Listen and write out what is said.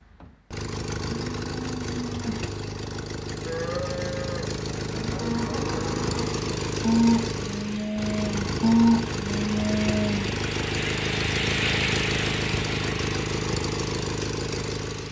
(no speech)